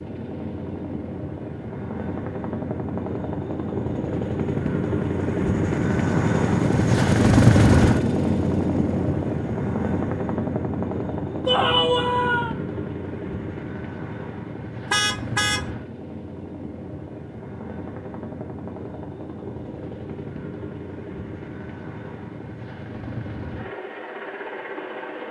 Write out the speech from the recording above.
(no speech)